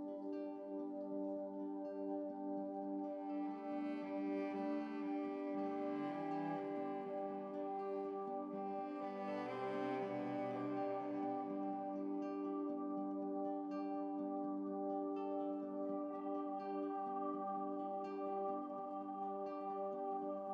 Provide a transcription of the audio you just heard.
(no speech)